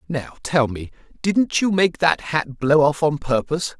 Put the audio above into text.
Now, tell me, didn't you make that hat blow off on purpose?